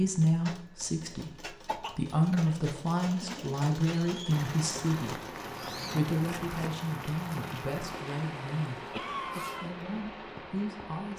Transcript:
is now 60, the owner of the finest library in his city, with the reputation of being the best read man, but the one whose eyes